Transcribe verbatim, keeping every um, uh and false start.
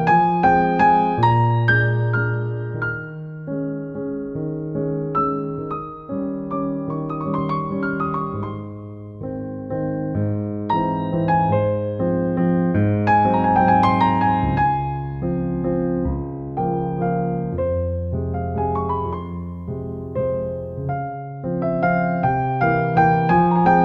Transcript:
(no speech)